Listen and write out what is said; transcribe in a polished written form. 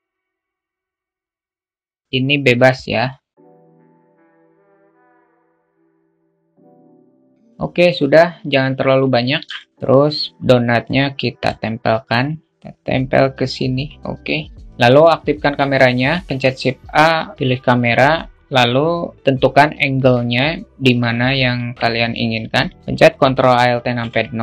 Ini bebas ya. Oke, sudah, jangan terlalu banyak. Terus donatnya kita tempelkan. Kita tempel ke sini. Oke. Lalu aktifkan kameranya, pencet Shift A, pilih kamera, lalu tentukan angle-nya di mana yang kalian inginkan. Pencet Ctrl Alt Numpad 0.